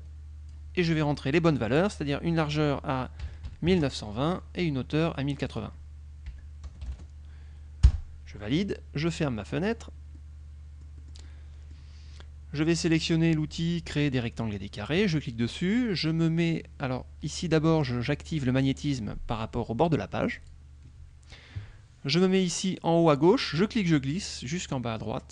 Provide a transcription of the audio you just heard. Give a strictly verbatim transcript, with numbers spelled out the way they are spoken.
et je vais rentrer les bonnes valeurs, c'est-à-dire une largeur à mille neuf cent vingt et une hauteur à mille quatre-vingts. Je valide, je ferme ma fenêtre. Je vais sélectionner l'outil créer des rectangles et des carrés, je clique dessus, je me mets, alors ici d'abord j'active le magnétisme par rapport au bord de la page. Je me mets ici en haut à gauche, je clique, je glisse jusqu'en bas à droite.